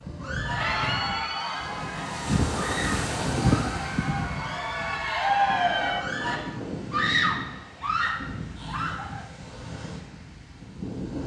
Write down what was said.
(no speech)